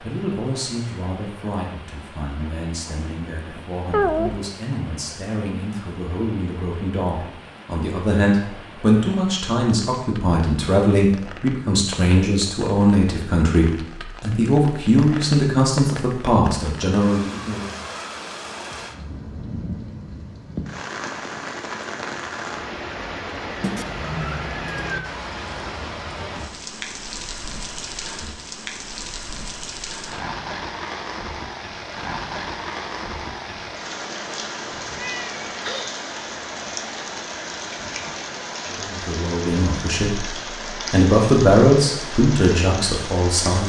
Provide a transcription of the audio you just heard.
The little boy seemed rather frightened to find the man standing there before him, all those animals staring in through the hole in the broken door. On the other hand, when too much time is occupied in traveling, we become strangers to our native country, and the over-curious and the customs of the past are generally ignored. The rolling of the ship, and above the barrels, winter jugs of all sizes.